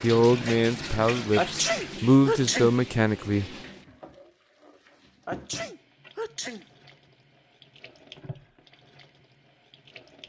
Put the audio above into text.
The old man's pallid lips moved as though mechanically.